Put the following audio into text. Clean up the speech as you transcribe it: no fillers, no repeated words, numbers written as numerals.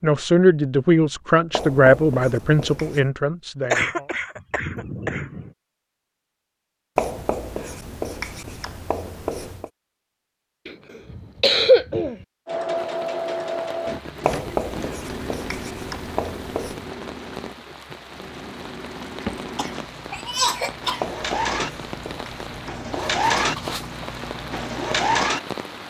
No sooner did the wheels crunch the gravel by the principal entrance than...